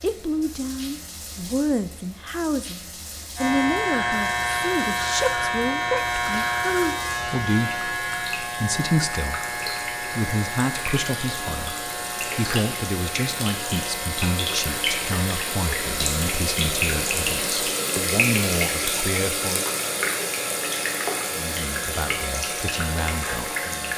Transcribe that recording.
It blew down woods and houses, and when they were about to see, the ships were wrecked by hurricanes. Audu, and sitting still, with his hat pushed off his forehead, he thought that it was just like heaps contented sheep to carry off quietly the only piece of material evidence. But one more of fearful about their pitching round